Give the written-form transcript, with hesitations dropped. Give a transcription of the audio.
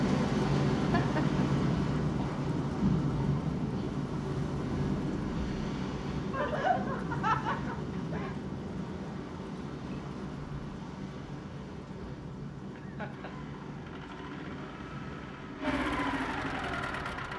(no speech)